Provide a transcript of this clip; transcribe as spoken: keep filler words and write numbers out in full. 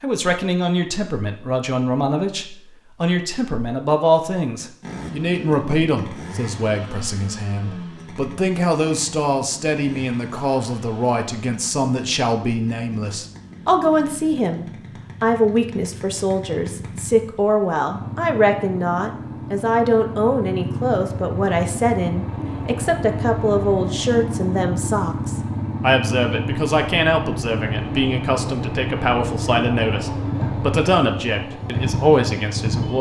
I was reckoning on your temperament, Rajon Romanovich. On your temperament above all things. You needn't repeat 'em, says Wag, pressing his hand. But think how those stars steady me in the cause of the right against some that shall be nameless. I'll go and see him. I've a weakness for soldiers, sick or well. I reckon not, as I don't own any clothes but what I set in, except a couple of old shirts and them socks. I observe it, because I can't help observing it, being accustomed to take a powerful side of notice. But I don't object. It is always against his employer.